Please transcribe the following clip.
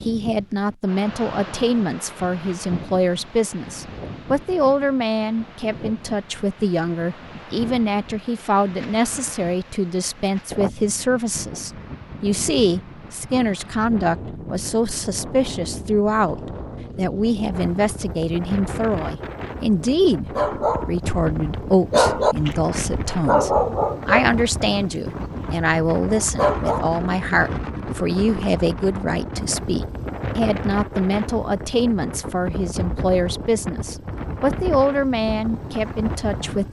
he had not the mental attainments for his employer's business. But the older man kept in touch with the younger, even after he found it necessary to dispense with his services. You see, Skinner's conduct was so suspicious throughout that we have investigated him thoroughly. Indeed, retorted Oakes in dulcet tones. I understand you, and I will listen with all my heart, for you have a good right to speak. He had not the mental attainments for his employer's business. But the older man kept in touch with